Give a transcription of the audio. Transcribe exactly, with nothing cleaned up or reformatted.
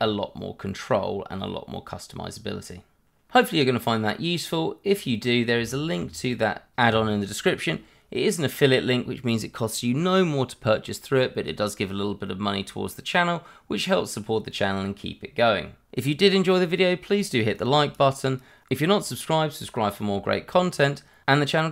a lot more control and a lot more customizability. Hopefully you're going to find that useful. If you do, there is a link to that add-on in the description. It is an affiliate link, which means it costs you no more to purchase through it, but it does give a little bit of money towards the channel, which helps support the channel and keep it going. If you did enjoy the video, please do hit the like button. If you're not subscribed, subscribe for more great content, and the channel